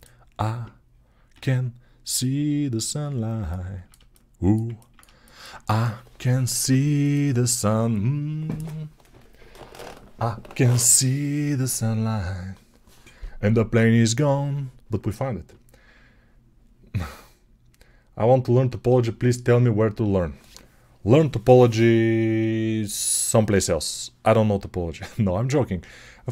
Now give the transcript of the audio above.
I can see the sunlight. Ooh, I can see the sun. I can see the sunlight. And the plane is gone, but we found it. I want to learn topology. Please tell me where to learn. Learn topology someplace else. I don't know topology. No, I'm joking.